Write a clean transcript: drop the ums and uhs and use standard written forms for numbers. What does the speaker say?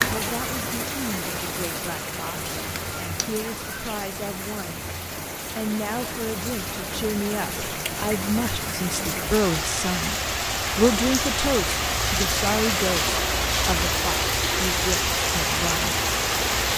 But that was the end of the great black fox. Here is the prize I've won. And now for a drink to cheer me up. I've mushed since the early sun. We'll drink a toast to the sorry ghost of the fox whose lips have run.